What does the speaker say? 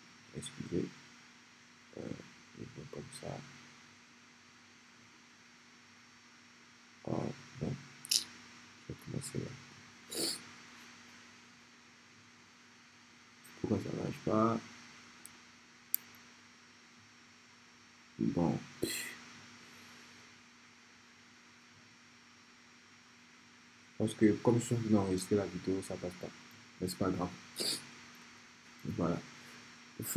excusez, je vais comme ça. Oh, bon, je vais commencer là. Pourquoi ça ne marche pas? Bon. Parce que comme je suis en train d'enregistrer la vidéo, ça passe pas. Mais c'est pas grave. Voilà.